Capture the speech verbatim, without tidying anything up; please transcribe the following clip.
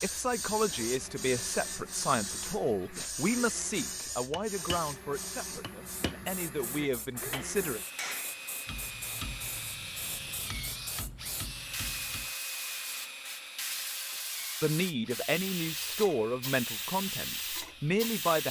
If psychology is to be a separate science at all, we must seek a wider ground for its separateness than any that we have been considering. The need of any new store of mental content merely by the